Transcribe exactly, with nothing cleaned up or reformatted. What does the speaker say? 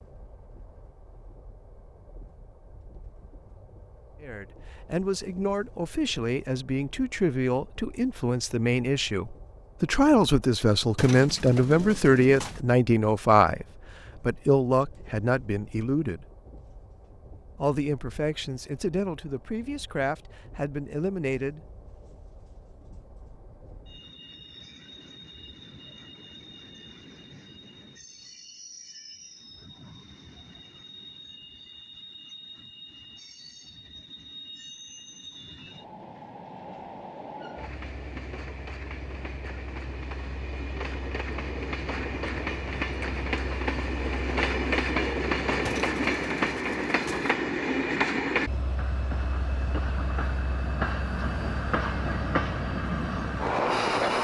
and was ignored officially as being too trivial to influence the main issue. The trials with this vessel commenced on November thirtieth, nineteen oh five, but ill luck had not been eluded. All the imperfections incidental to the previous craft had been eliminated,